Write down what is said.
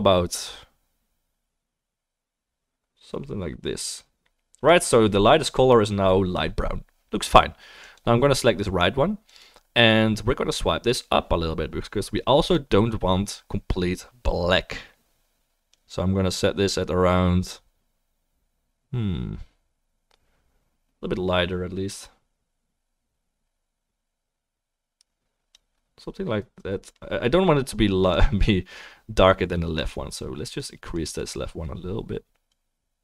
about something like this. Right, so the lightest color is now light brown. Looks fine. Now I'm going to select this right one, and we're going to swipe this up a little bit because we also don't want complete black. So I'm going to set this at around, a little bit lighter at least. Something like that. I don't want it to be darker than the left one, so let's just increase this left one a little bit.